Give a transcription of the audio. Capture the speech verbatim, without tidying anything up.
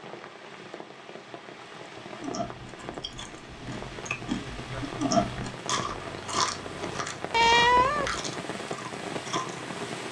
(no speech)